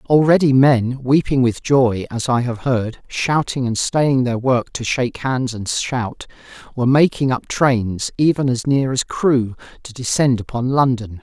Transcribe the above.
Already men, weeping with joy, as I have heard, shouting and staying their work to shake hands and shout, were making up trains even as near as Crewe to descend upon London.